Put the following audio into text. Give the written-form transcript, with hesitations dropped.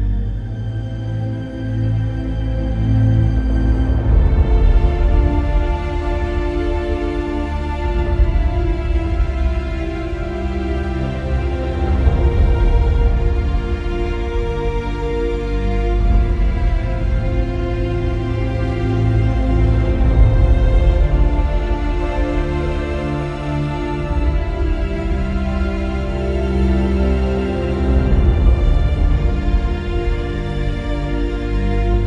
(no speech)